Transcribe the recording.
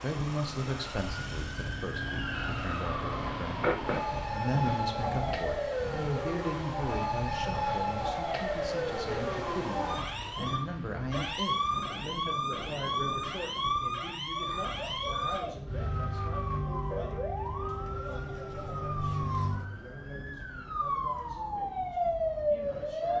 Right, we must live expensively for the first week, he turned over the letter, and then we must make up for it. Oh, dear Lady Harriet, I shall promise. You please such as me to pity me, and remember I am ill. Linton replied rather shortly. Indeed, you did not, for I was in bed last night and poor father continues to be on the edge of death. I never noticed being otherwise engaged. He and I started